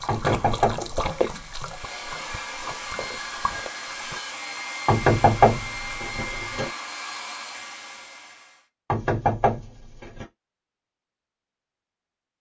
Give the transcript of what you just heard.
(no speech)